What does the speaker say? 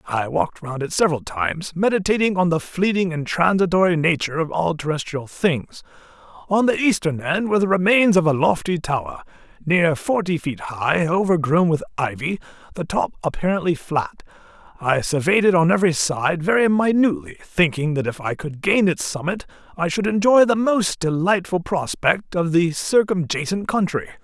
I walked round it several times, meditating on the fleeting and transitory nature of all terrestrial things. On the eastern end were the remains of a lofty tower, near 40 feet high, overgrown with ivy, the top apparently flat. I surveyed it on every side very minutely, thinking that if I could gain its summit, I should enjoy the most delightful prospect of the circumjacent country.